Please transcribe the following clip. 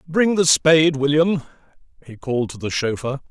"Bring the spade, William," he called to the chauffeur.